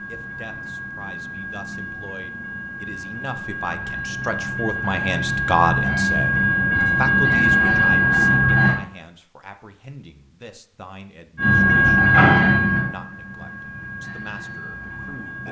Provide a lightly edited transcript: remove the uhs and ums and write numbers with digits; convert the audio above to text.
If death surprise me thus employed, it is enough if I can stretch forth my hands to God and say, the faculties which I received at my hands for apprehending this thine administration, not neglect, to the master